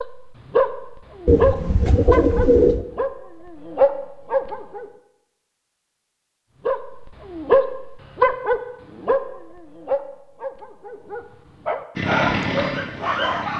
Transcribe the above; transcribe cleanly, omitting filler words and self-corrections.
(no speech)